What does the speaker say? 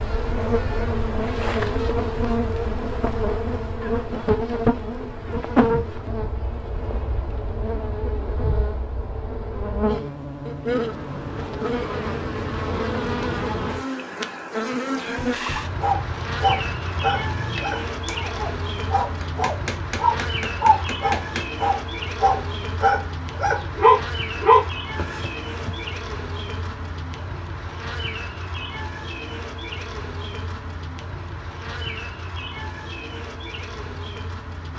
(no speech)